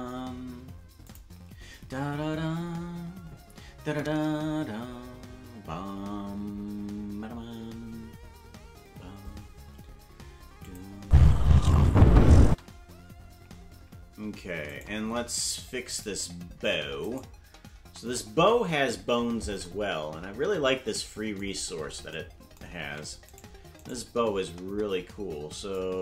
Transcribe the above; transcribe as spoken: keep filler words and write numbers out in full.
Um, da da da, da da da da, bum, ba da bum, bum. Okay, and let's fix this bow. So this bow has bones as well, and I really like this free resource that it has. This bow is really cool. So